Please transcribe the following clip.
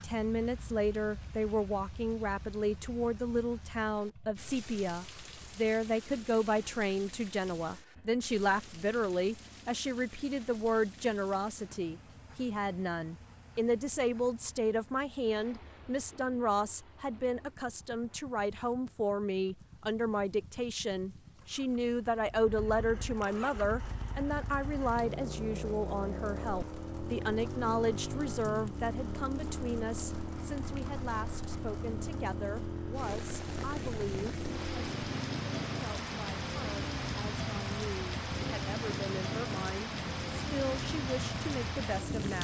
10 minutes later, they were walking rapidly toward the little town of Seipia. There they could go by train to Genoa. Then she laughed bitterly as she repeated the word generosity. He had none. In the disabled state of my hand, Miss Dunross had been accustomed to write home for me under my dictation. She knew that I owed a letter to my mother and that I relied as usual on her help. The unacknowledged reserve that had come between us since we had last spoken together was, I believe, as felt by her as by me, had ever been in her mind. Still, she wished to make the best of matters.